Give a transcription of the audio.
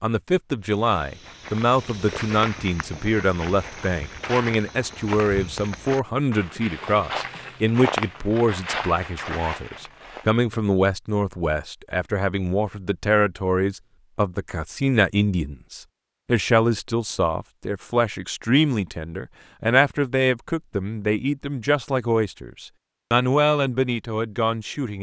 On the 5th of July, the mouth of the Tunantins appeared on the left bank, forming an estuary of some 400 feet across, in which it pours its blackish waters, coming from the west-northwest after having watered the territories of the Casina Indians. Their shell is still soft, their flesh extremely tender, and after they have cooked them, they eat them just like oysters. Manuel and Benito had gone shooting